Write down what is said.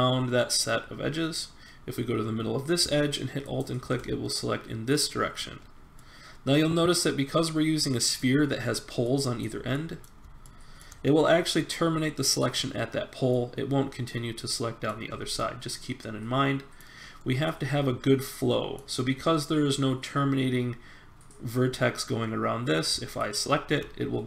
around that set of edges. If we go to the middle of this edge and hit Alt and click, it will select in this direction. Now you'll notice that because we're using a sphere that has poles on either end, it will actually terminate the selection at that pole. It won't continue to select down the other side. Just keep that in mind. We have to have a good flow. So because there is no terminating vertex going around this, if I select it, it will